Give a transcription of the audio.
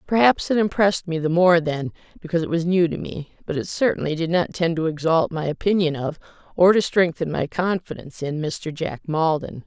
Perhaps it impressed me the more then because it was new to me, but it certainly did not tend to exalt my opinion of or to strengthen my confidence in Mr. Jack Maldon.